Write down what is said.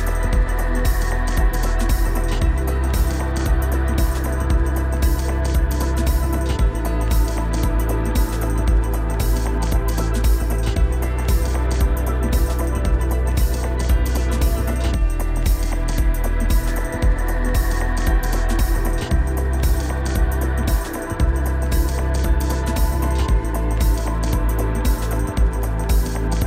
(no speech)